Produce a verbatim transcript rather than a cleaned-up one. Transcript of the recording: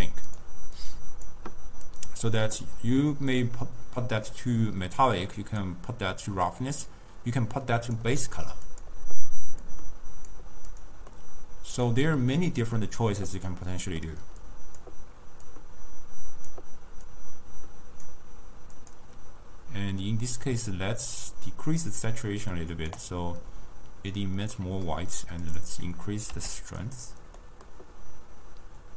link. So that you may put, put that to metallic, you can put that to roughness, you can put that to base color. So there are many different choices you can potentially do. And in this case, let's decrease the saturation a little bit so it emits more white, and let's increase the strength.